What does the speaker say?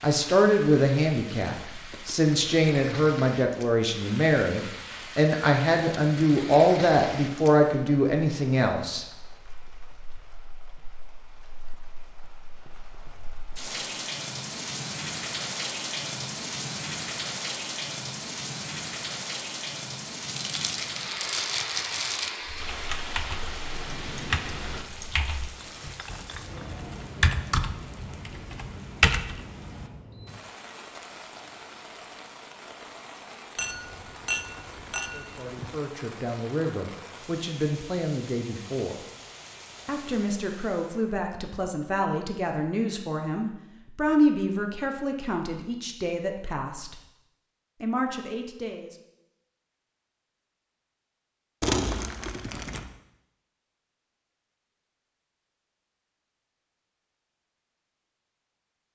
I started with a handicap, since Jane had heard my declaration of marriage, and I had to undo all that before I could do anything else. For a trip down the river, which had been planned the day before. After Mr. Crow flew back to Pleasant Valley to gather news for him, Brownie Beaver carefully counted each day that passed. A march of 8 days.